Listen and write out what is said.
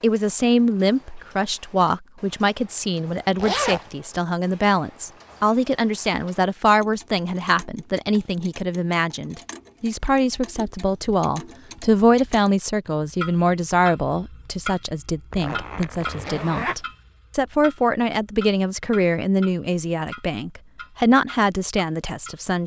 It was the same limp, crushed walk which Mike had seen when Edward's safety still hung in the balance. All he could understand was that a far worse thing had happened than anything he could have imagined. These parties were acceptable to all. To avoid a family circle was even more desirable to such as did think than such as did not. Except for a fortnight at the beginning of his career in the New Asiatic Bank, had not had to stand the test of sunshine.